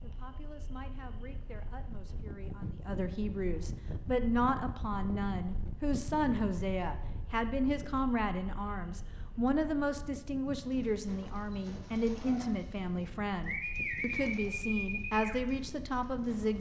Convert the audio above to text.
The populace might have wreaked their utmost fury on the other Hebrews, but not upon Nun, whose son Hosea had been his comrade in arms, one of the most distinguished leaders in the army, and an intimate family friend, who could be seen, as they reached the top of the zigzag